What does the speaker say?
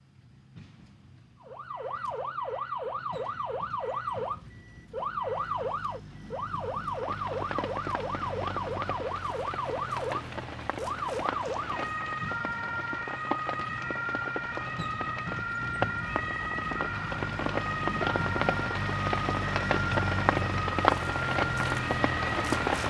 (no speech)